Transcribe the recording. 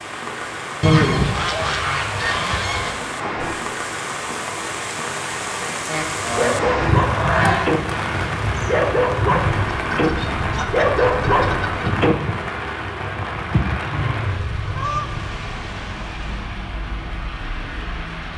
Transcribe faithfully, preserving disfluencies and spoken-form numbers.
(no speech)